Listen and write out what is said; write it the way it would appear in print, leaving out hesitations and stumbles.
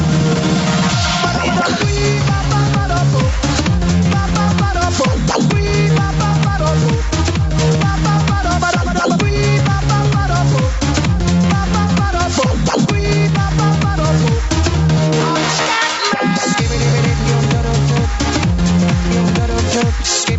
(no speech)